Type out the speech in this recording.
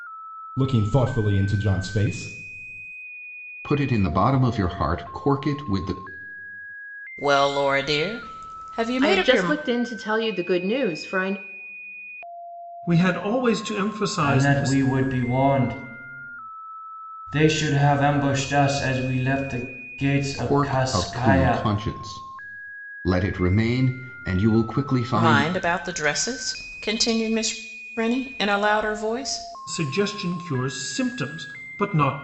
Looking thoughtfully into John's face. Put it in the bottom of your heart, cork it with the... Well, Laura dear, have you made up your... I just looked in to tell you the good news, for I... We had always to emphasize that we would be warned. They should have ambushed us as we left the gates of Kaskaya. Of conscience. Let it remain, and you will quickly find... Mind about the dresses? Continued Miss Rennie in a louder voice. Suggestion cures symptoms, but not